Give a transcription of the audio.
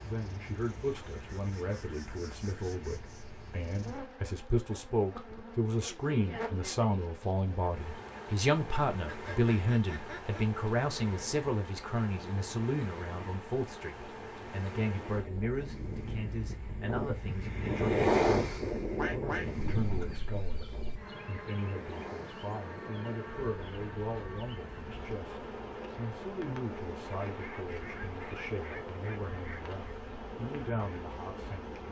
Then she heard footsteps running rapidly toward Smith Oldwick, and, as his pistol spoke, there was a scream and the sound of a falling body. His young partner, Billy Herndon, had been carousing with several of his cronies in a saloon around on 4th Street, and the gang had broken mirrors, decanters, and other things in their drunken spree. He turned away scowling. If any had been close by, they might have heard a low growl rumble from his chest. He slowly moved to the side of the porch beneath the shed of an overhanging rock and lay down in the hot center of the